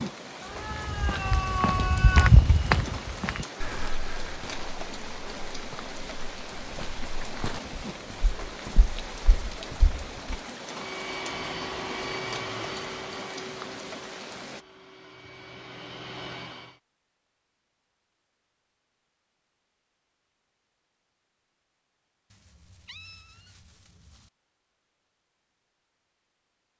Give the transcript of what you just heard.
(no speech)